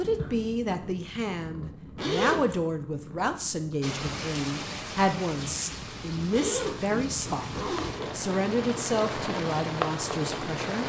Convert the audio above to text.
Could it be that the hand, now adorned with Ralph's engagement ring, had once, in this very spot, surrendered itself to the riding master's pressure?